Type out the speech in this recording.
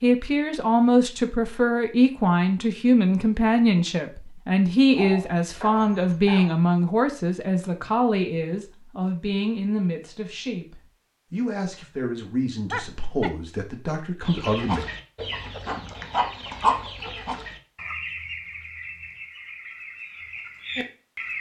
He appears almost to prefer equine to human companionship, and he is as fond of being among horses as the collie is of being in the midst of sheep. You ask if there is reason to suppose that the doctor comes out of the middle.